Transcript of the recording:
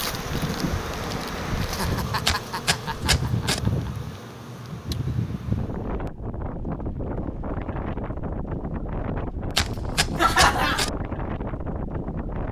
(no speech)